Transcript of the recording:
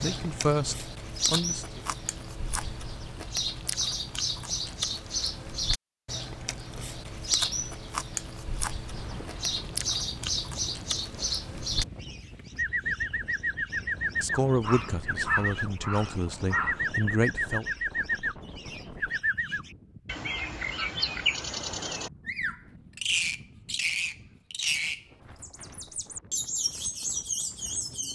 Thinking first on this. A score of woodcutters followed him tumultuously in great felt.